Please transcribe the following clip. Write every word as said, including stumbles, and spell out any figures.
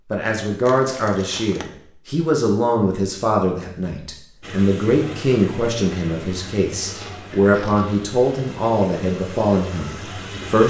But as regards Ardashir, he was alone with his father that night, and the great King questioned him of his case, whereupon he told him all that had befallen him. First